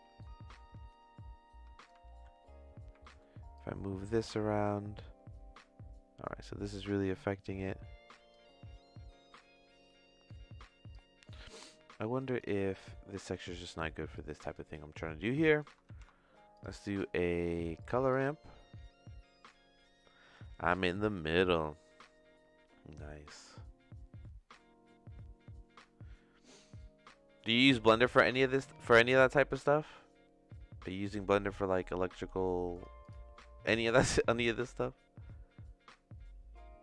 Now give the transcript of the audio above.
If I move this around, alright, so this is really affecting it. I wonder if this texture is just not good for this type of thing I'm trying to do here. Let's do a color ramp. I'm in the middle. Nice. Do you use Blender for any of this, for any of that type of stuff? Are you using Blender for like electrical, any of this stuff?